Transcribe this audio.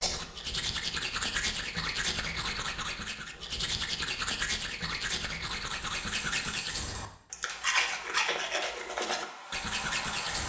(no speech)